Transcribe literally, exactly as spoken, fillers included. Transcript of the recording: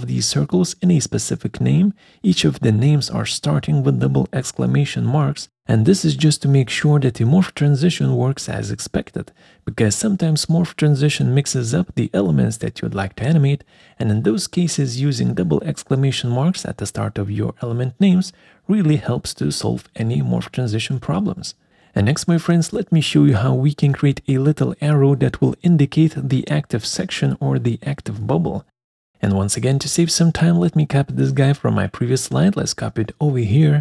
these circles in a specific name. Each of the names are starting with double exclamation marks, and this is just to make sure that the morph transition works as expected, because sometimes morph transition mixes up the elements that you'd like to animate, and in those cases using double exclamation marks at the start of your element names really helps to solve any morph transition problems. And next, my friends, let me show you how we can create a little arrow that will indicate the active section or the active bubble. And once again, to save some time, let me copy this guy from my previous slide. Let's copy it over here.